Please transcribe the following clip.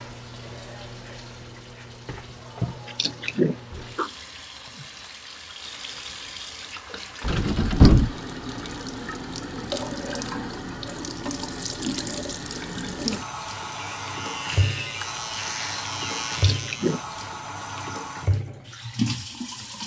(no speech)